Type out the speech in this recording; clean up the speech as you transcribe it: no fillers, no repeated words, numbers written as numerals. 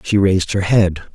She raised her head.